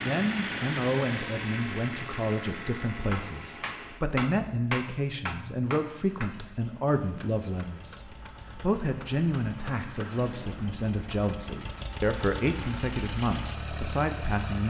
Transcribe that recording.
Then M.O. and Edmund went to college at different places, but they met in vacations and wrote frequent and ardent love letters. Both had genuine attacks of lovesickness and of jealousy. There for 8 consecutive months, besides passing